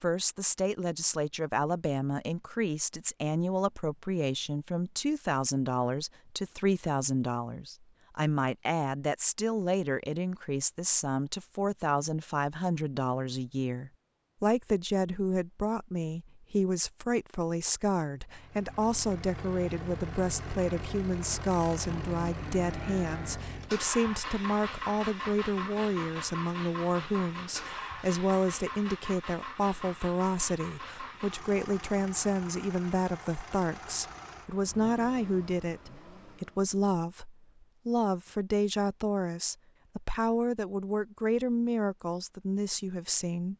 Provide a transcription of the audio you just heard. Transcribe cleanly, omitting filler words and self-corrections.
First, the state legislature of Alabama increased its annual appropriation from $2,000 to $3,000. I might add that still later it increased this sum to $4,500 a year. Like the Jed who had brought me, he was frightfully scarred, and also decorated with a breastplate of human skulls and dried dead hands, which seemed to mark all the greater warriors among the Warhoons, as well as to indicate their awful ferocity, which greatly transcends even that of the Tharks. It was not I who did it. It was love. Love for Dejah Thoris, the power that would work greater miracles than this you have seen.